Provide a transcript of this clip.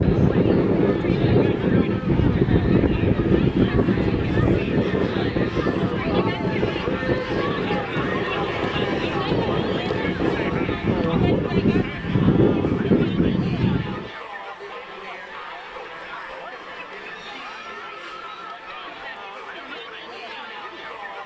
(no speech)